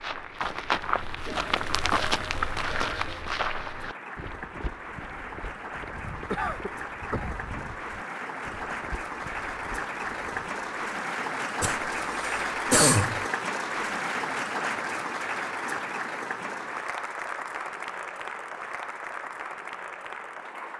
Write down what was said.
(no speech)